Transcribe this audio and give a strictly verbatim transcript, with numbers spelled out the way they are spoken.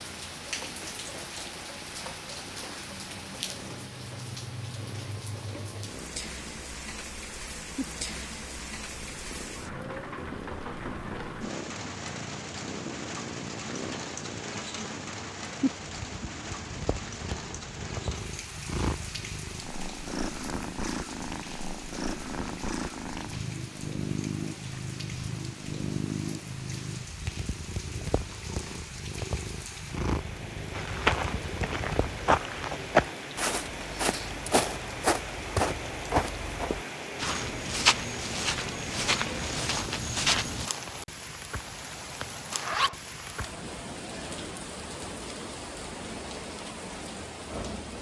(no speech)